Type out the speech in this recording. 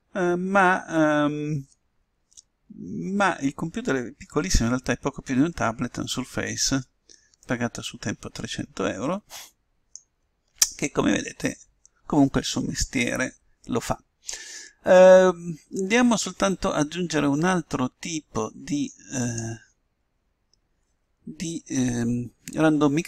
ma il computer è piccolissimo, in realtà è poco più di un tablet, un Surface, pagato a suo tempo 300 €, che come vedete comunque il suo mestiere lo fa. Andiamo soltanto ad aggiungere un altro tipo di random